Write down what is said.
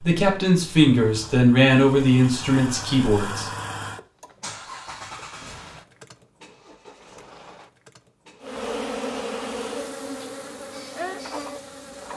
The captain's fingers then ran over the instrument's keyboards.